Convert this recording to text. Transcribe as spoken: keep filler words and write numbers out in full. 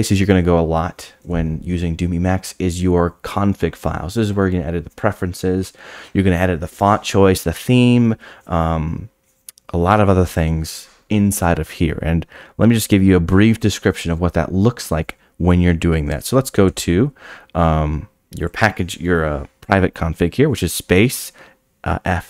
places you're going to go a lot when using Do Emacs is your config files. This is where you're going to edit the preferences. You're going to edit the font choice, the theme, um, a lot of other things inside of here. And let me just give you a brief description of what that looks like when you're doing that. So let's go to um, your package, your uh, private config here, which is space uh, F